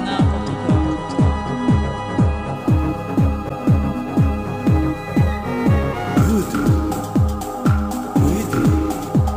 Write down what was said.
(no speech)